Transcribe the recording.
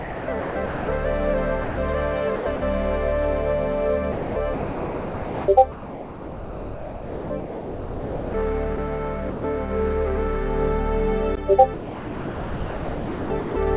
(no speech)